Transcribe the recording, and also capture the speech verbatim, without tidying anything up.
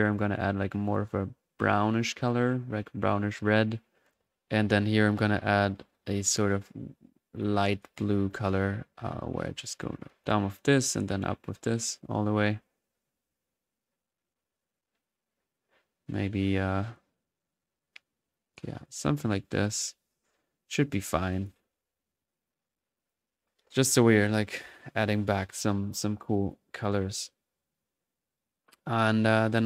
Here I'm going to add like more of a brownish color, like brownish red. And then here I'm going to add a sort of light blue color uh, where I just go down with this and then up with this all the way. Maybe, uh, yeah, something like this should be fine. Just so we're like adding back some some cool colors. And uh, then